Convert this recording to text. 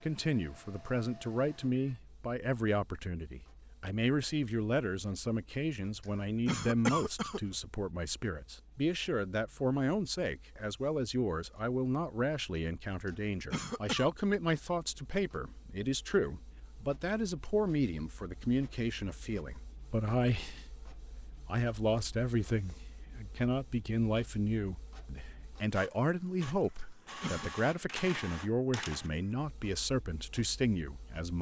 Continue for the present to write to me by every opportunity. I may receive your letters on some occasions when I need them most to support my spirits. Be assured that for my own sake, as well as yours, I will not rashly encounter danger. I shall commit my thoughts to paper, it is true, but that is a poor medium for the communication of feeling. But I have lost everything, and cannot begin life anew, and I ardently hope that the gratification of your wishes may not be a serpent to sting you, as